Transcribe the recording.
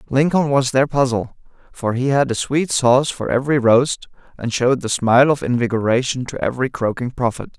Lincoln was their puzzle, for he had a sweet sauce for every roast, and showed the smile of invigoration to every croaking prophet.